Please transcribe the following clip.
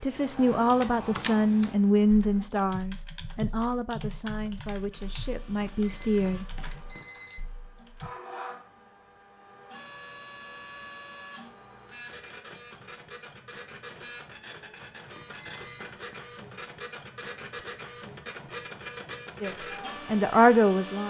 Tiphys knew all about the sun and winds and stars, and all about the signs by which a ship might be steered. And the Argo was lost.